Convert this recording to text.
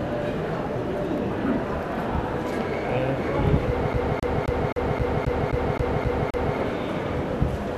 (no speech)